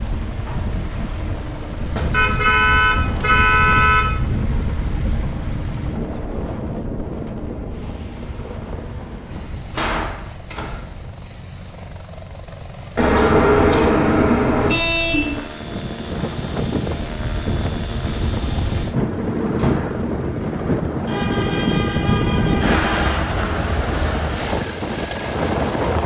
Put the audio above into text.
(no speech)